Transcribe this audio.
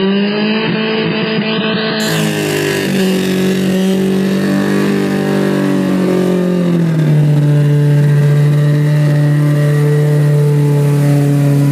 (no speech)